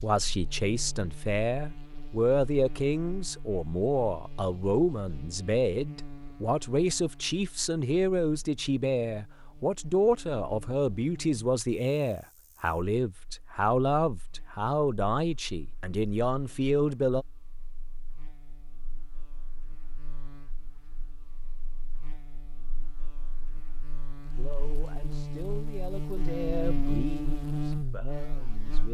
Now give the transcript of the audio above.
Was she chaste and fair? Were they a king's, or more a Roman's bed? What race of chiefs and heroes did she bear? What daughter of her beauties was the heir? How lived, how loved, how died she, and in yon field below? Slow and still the eloquent air breathes, burns